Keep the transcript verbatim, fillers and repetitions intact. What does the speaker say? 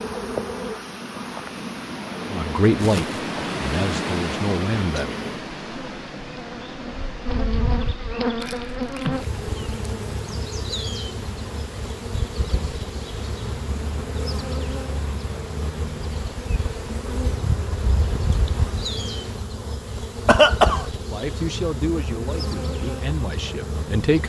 A great white, and as there's no land then. Life you shall do as you like to, and my ship, and take